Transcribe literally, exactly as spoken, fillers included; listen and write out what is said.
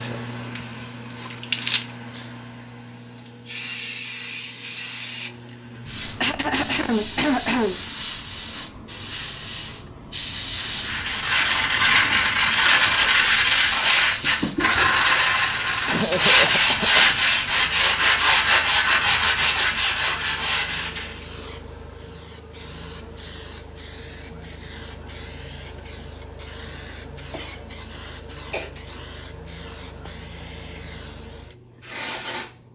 (no speech)